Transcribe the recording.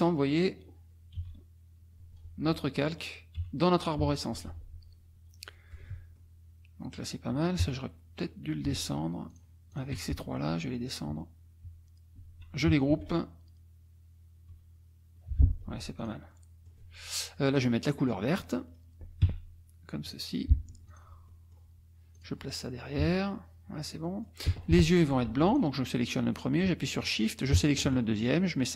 envoyer notre calque dans notre arborescence là. Donc là c'est pas mal, ça j'aurais peut-être dû le descendre. Avec ces trois là, je vais les descendre. Je les groupe. Ouais, c'est pas mal. Là je vais mettre la couleur verte. Comme ceci. Je place ça derrière. Ouais, c'est bon. Les yeux vont être blancs, donc je sélectionne le premier, j'appuie sur Shift, je sélectionne le deuxième, je mets ça.